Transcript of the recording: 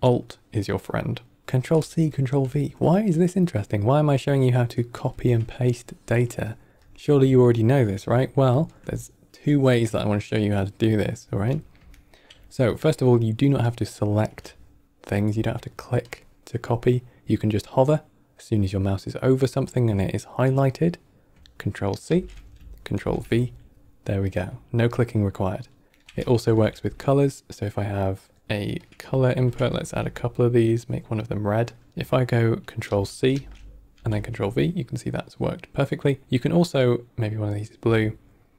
Alt is your friend. Control C, Control V. Why is this interesting? Why am I showing you how to copy and paste data? Surely you already know this, right? Well, there's two ways that I want to show you how to do this, all right? So first of all, you do not have to select things. You don't have to click to copy. You can just hover as soon as your mouse is over something and it is highlighted. Control C, Control V. There we go. No clicking required. It also works with colors. So if I have a color input, let's add a couple of these, make one of them red. If I go Control C and then Control V, you can see that's worked perfectly. You can also, maybe one of these is blue.